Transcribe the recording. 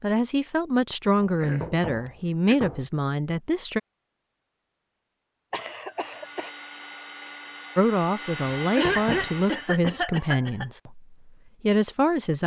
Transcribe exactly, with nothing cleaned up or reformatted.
But as he felt much stronger and better, he made up his mind that this strength rode off with a light heart to look for his companions. Yet as far as his